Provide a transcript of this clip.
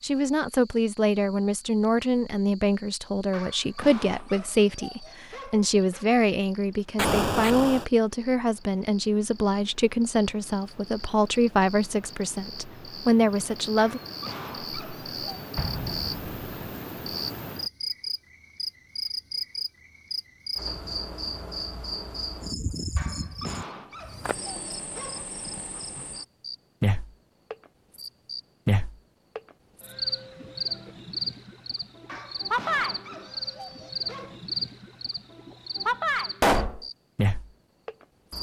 She was not so pleased later when Mr. Norton and the bankers told her what she could get with safety, and she was very angry because they finally appealed to her husband and she was obliged to consent herself with a paltry 5 or 6%, when there was such love.